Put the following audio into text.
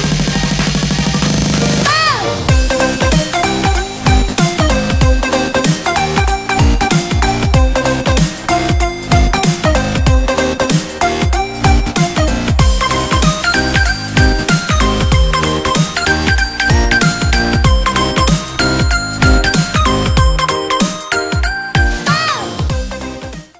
(no speech)